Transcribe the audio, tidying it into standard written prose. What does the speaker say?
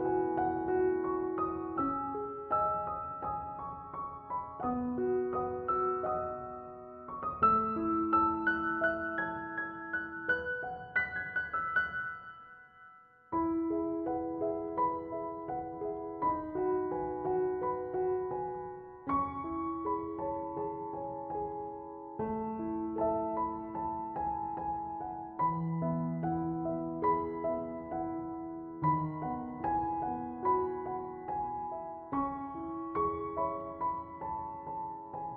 (no speech)